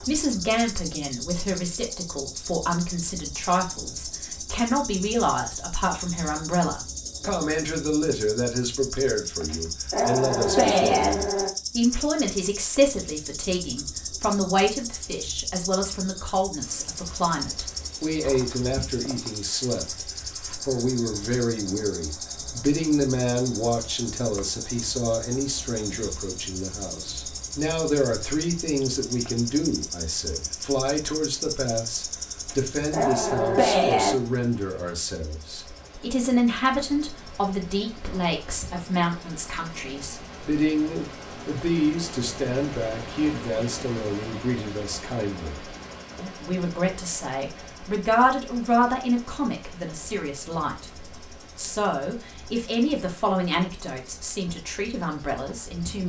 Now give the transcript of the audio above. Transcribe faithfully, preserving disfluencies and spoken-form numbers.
Missus Gamp again, with her receptacle for unconsidered trifles, cannot be realised apart from her umbrella. Come, enter the litter that is prepared for you, and let us begin. The employment is excessively fatiguing, from the weight of the fish as well as from the coldness of the climate. We ate, and after eating slept, for we were very weary, bidding the man watch and tell us if he saw any stranger approaching the house. Now there are three things that we can do, I said. Fly towards the pass, defend this house, or surrender ourselves. It is an inhabitant of the deep lakes of mountainous countries. Bidding these to stand back, he advanced alone and greeted us kindly. We regret to say, regarded rather in a comic than a serious light. So, if any of the following anecdotes seem to treat of umbrellas in too